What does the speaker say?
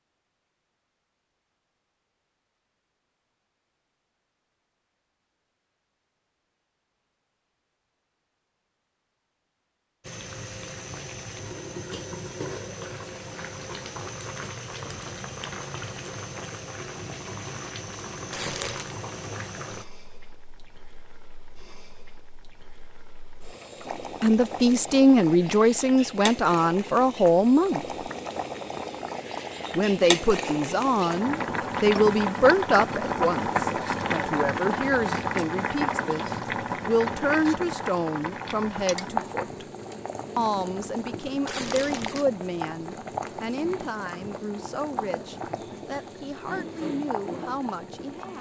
And the feasting and rejoicings went on for a whole month. When they put these on, they will be burnt up at once, and whoever hears and repeats this will turn to stone from head to foot. Alms and became a very good man, and in time grew so rich that he hardly knew how much he had.